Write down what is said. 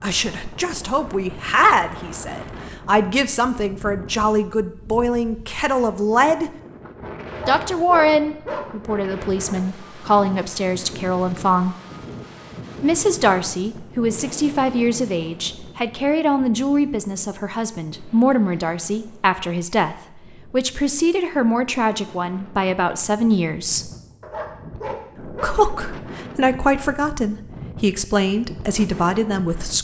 "I should just hope we had," he said. "I'd give something for a jolly good boiling kettle of lead." "Dr. Warren," reported the policeman, calling upstairs to Carol and Fong. Mrs. Darcy, who was 65 years of age, had carried on the jewelry business of her husband, Mortimer Darcy, after his death, which preceded her more tragic one by about 7 years. "Cook! And I'd quite forgotten," he explained as he divided them with